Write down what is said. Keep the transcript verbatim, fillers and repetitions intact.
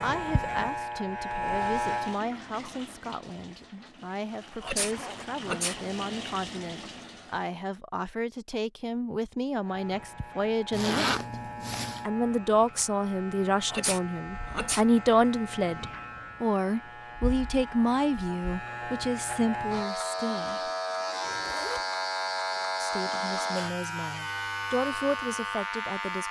I have asked him to pay a visit to my house in Scotland. I have proposed traveling with him on the continent. I have offered to take him with me on my next voyage in the East. And when the dogs saw him, they rushed upon him, and he turned and fled. Or will you take my view, which is simpler still? Stated Miss Milner's mind. Doryforth was affected at the